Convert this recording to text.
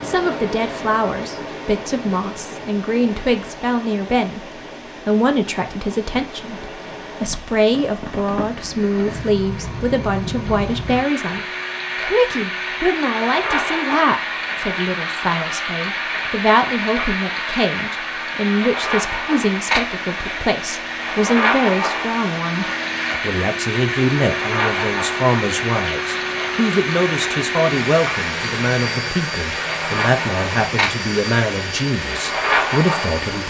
Some of the dead flowers, bits of moss, and green twigs fell near Ben, and one attracted his attention, a spray of broad, smooth leaves with a bunch of whitish berries on it. "Mickey, wouldn't I like to see that?" said little Cyrus Spade, devoutly hoping that the cage, in which this pleasing spectacle took place, was a very strong one. He accidentally met one of those farmers' wives, who had noticed his hearty welcome to the man of the people, and that man happened to be a man of genius, would have thought him